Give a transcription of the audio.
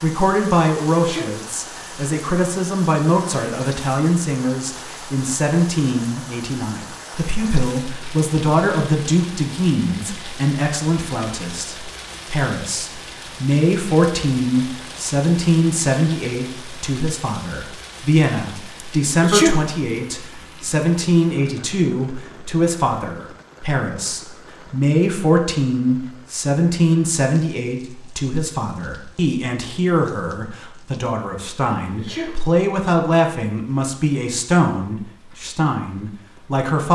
recorded by Rochlitz as a criticism by Mozart of Italian singers in 1789. The pupil was the daughter of the Duc de Guines, an excellent flautist. Paris, May 14, 1778, to his father. Vienna, December 28, 1782, to his father. Paris, May 14, 1778, to his father. He and hear her, the daughter of Stein, play without laughing must be a stone, Stein, like her father.